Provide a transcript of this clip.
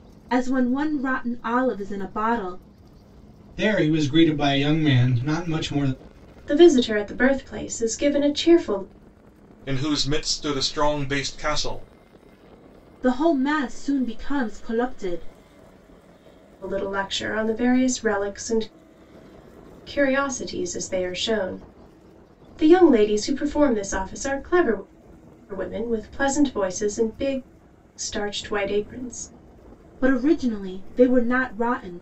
as when one rotten olive is in a bottle. There he was greeted by a young man, not much more than... The visitor at the birthplace is given a cheerful... in whose midst stood a strong-based castle. The whole mass soon becomes corrupted. A little lecture on the various relics and curiosities as they are shown. The young ladies who perform this office are clever women with pleasant voices and big, starched white aprons. But originally they were not rotten.